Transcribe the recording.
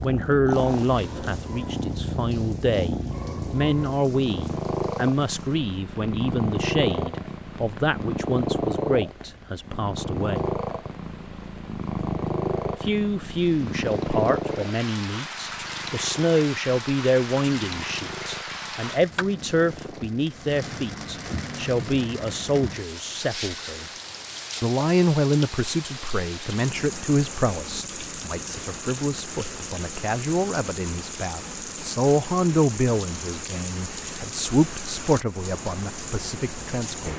when her long life hath reached its final day. Men are we, and must grieve when even the shade of that which once was great has passed away. Few shall part where many meet, the snow shall be their winding sheet, and every turf beneath their feet shall be a soldier's sepulchre. The lion, while in the pursuit of prey commensurate to his prowess, might set a frivolous foot upon a casual rabbit in his path, so Hondo Bill and his gang had swooped sportively upon that pacific transport